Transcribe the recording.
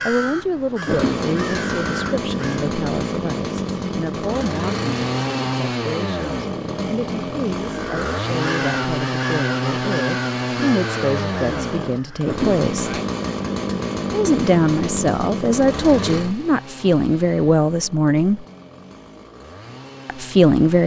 I will lend you a little book where you will see a description of Ocala Selenis and a full mountain decorations, and if you please, I will show you that part of the world in which those effects begin to take place. I wasn't down myself, as I've told you, not feeling very well this morning.